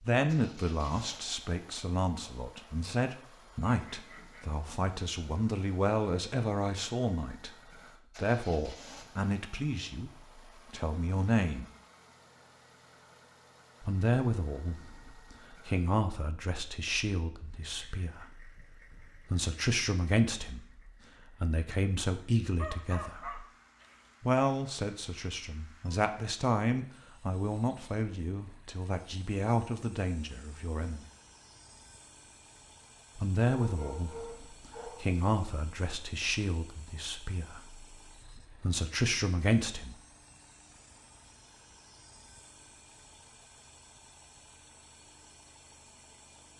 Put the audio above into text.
Then at the last spake Sir Lancelot, and said, Knight, thou fightest wonderly well as ever I saw knight. Therefore, an it please you, tell me your name. And therewithal King Arthur dressed his shield and his spear, and Sir Tristram against him, and they came so eagerly together. Well, said Sir Tristram, as at this time I will not fail you till that ye be out of the danger of your enemy. And therewithal King Arthur dressed his shield and his spear, and Sir Tristram against him.